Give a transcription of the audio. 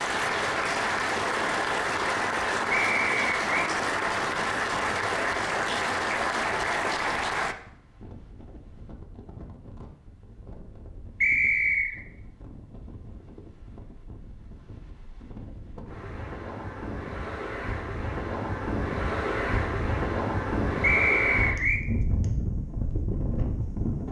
(no speech)